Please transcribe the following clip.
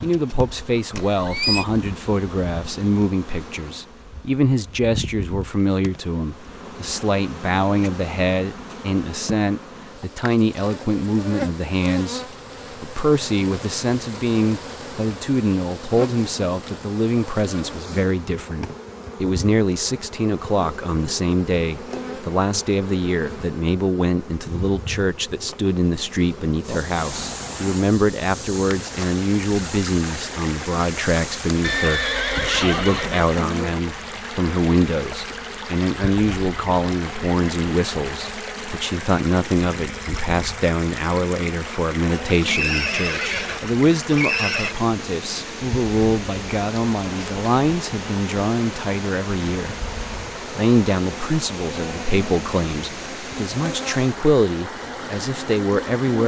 He knew the Pope's face well from 100 photographs and moving pictures. Even his gestures were familiar to him. The slight bowing of the head in assent, the tiny eloquent movement of the hands. But Percy, with a sense of being platitudinal, told himself that the living presence was very different. It was nearly 16 o'clock on the same day, the last day of the year, that Mabel went into the little church that stood in the street beneath her house. He remembered afterwards an unusual busyness on the broad tracks beneath her as she had looked out on them from her windows, and an unusual calling of horns and whistles, but she thought nothing of it and passed down an hour later for a meditation in the church. The wisdom of her pontiffs, overruled by God Almighty, the lines had been drawing tighter every year, laying down the principles of the papal claims with as much tranquility as if they were everywhere